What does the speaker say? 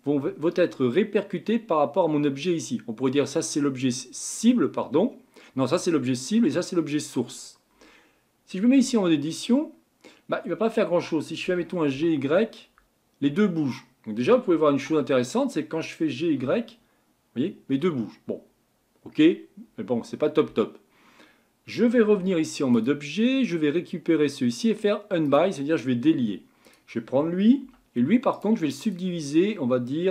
vont être répercutés par rapport à mon objet ici. On pourrait dire ça c'est l'objet cible, pardon. Non, ça c'est l'objet cible et ça c'est l'objet source. Si je me mets ici en édition, il ne va pas faire grand chose. Si je fais, mettons, un GY, les deux bougent. Donc déjà, vous pouvez voir une chose intéressante, c'est que quand je fais GY, vous voyez, les deux bougent. Bon, ok, mais bon, c'est pas top. Je vais revenir ici en mode objet, je vais récupérer celui-ci et faire unbind, c'est-à-dire je vais délier. Je vais prendre lui, et lui par contre, je vais le subdiviser, on va dire,